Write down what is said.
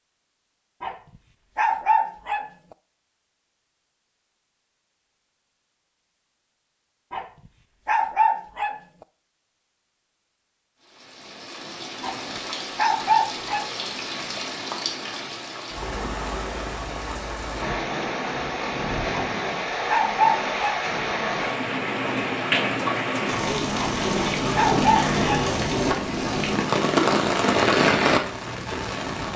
(no speech)